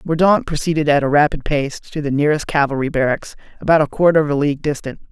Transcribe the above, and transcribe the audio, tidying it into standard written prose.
Bourdon proceeded at a rapid pace to the nearest cavalry barracks, about a quarter of a league distant.